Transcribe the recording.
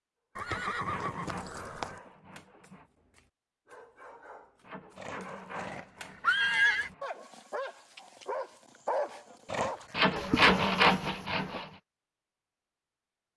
(no speech)